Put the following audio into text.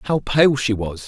How pale she was!